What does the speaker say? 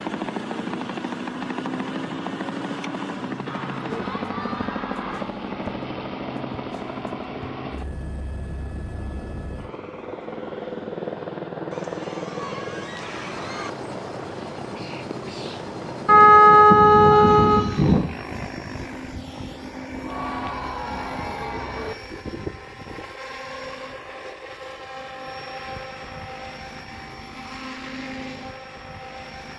(no speech)